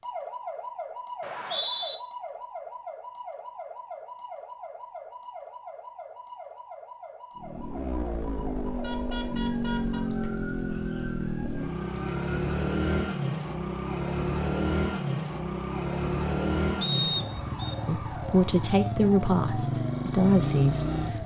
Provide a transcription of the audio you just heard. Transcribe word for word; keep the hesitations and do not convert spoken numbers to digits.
Or to take the repast to Diocese